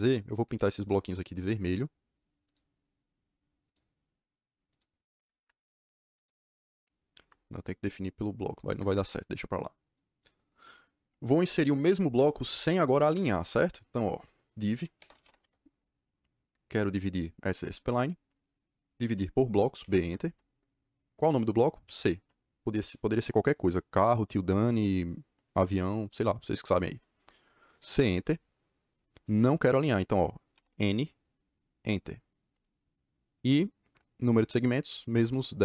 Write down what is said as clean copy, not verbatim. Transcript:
Eu vou pintar esses bloquinhos aqui de vermelho. Eu tenho que definir pelo bloco, não vai dar certo, deixa pra lá. Vou inserir o mesmo bloco sem agora alinhar, certo? Então, ó, div. Quero dividir essa spline. Dividir por blocos, B, Enter. Qual o nome do bloco? C. Poderia ser qualquer coisa, carro, tildane, avião, sei lá, vocês que sabem aí. C, Enter. Não quero alinhar, então, ó, N, Enter. E número de segmentos, mesmos